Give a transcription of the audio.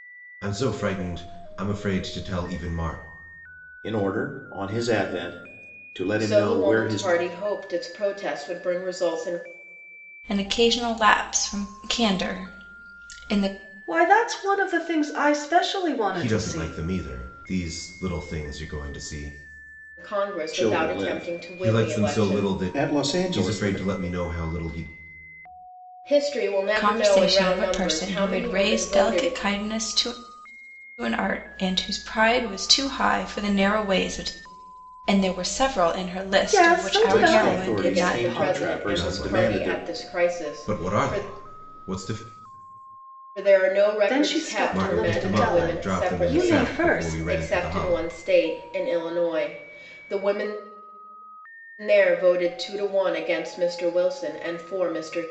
I'm so frightened, I'm afraid to tell even Mark. In order, on his advent, to let him So the know where Woman's his Party hoped its protest would bring results in an occasional lapse from candor in the Why, that's one of the things I especially wanted to see. He doesn't like them either. These little things you're going to see. Congress without attempting to win the election. He likes them so little that at Los Angeles, he's afraid to let me know how little he... History will never know in round numbers person who had raised delicate kindness to an art and whose pride was too high for the narrow ways of... And there were several in her list of which our heroine did not know. At this crisis. But what are they? What's the... For there are no records kept for men and women separately, except in one state, in Illinois. The women there voted 2-1 against Mr. Wilson and for Mr.